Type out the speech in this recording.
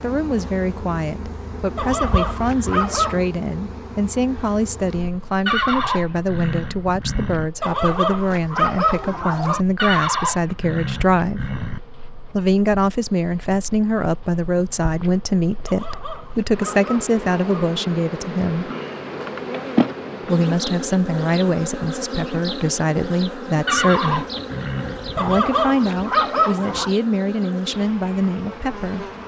The room was very quiet, but presently Phronsie strayed in, and seeing Polly studying, climbed up in a chair by the window to watch the birds hop over the veranda and pick up worms in the grass beside the carriage drive. Levin got off his mare and, fastening her up by the roadside, went to meet Tit, who took a second scythe out of a bush and gave it to him. "Well, he must have something right away," said Mrs. Pepper, decidedly. "That's certain." All I could find out was that she had married an Englishman by the name of Pepper.